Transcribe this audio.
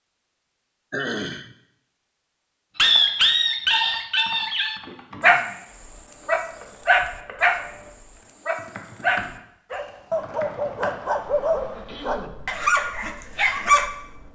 (no speech)